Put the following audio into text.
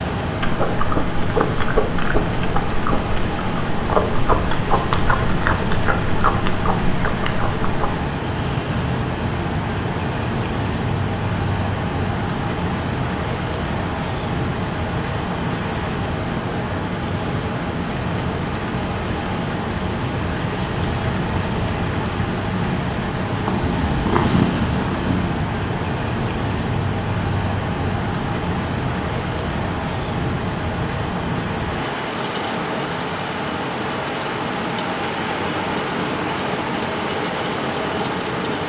(no speech)